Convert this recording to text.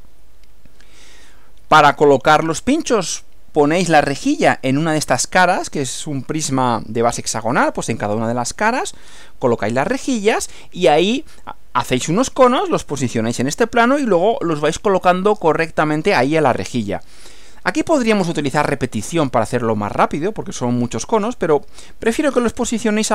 Para colocar los pinchos ponéis la rejilla en una de estas caras, que es un prisma de base hexagonal, pues en cada una de las caras colocáis las rejillas y ahí hacéis unos conos, los posicionáis en este plano y luego los vais colocando correctamente ahí a la rejilla. Aquí podríamos utilizar repetición para hacerlo más rápido, porque son muchos conos, pero prefiero que los posicionéis